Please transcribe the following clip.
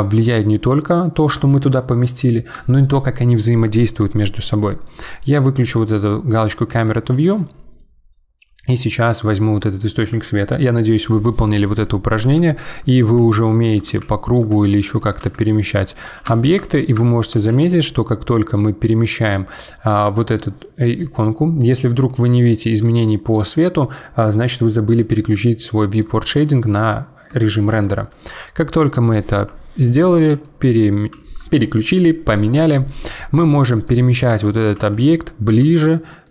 влияет не только то, что мы туда поместили, но и то, как они взаимодействуют между собой. Я выключу вот эту галочку Camera to View. И сейчас возьму вот этот источник света. Я надеюсь, вы выполнили вот это упражнение, и вы уже умеете по кругу или еще как-то перемещать объекты. И вы можете заметить, что как только мы перемещаем вот эту иконку, если вдруг вы не видите изменений по свету, значит, вы забыли переключить свой Viewport Shading на режим рендера. Как только мы это сделали, переключили, поменяли, мы можем перемещать вот этот объект ближе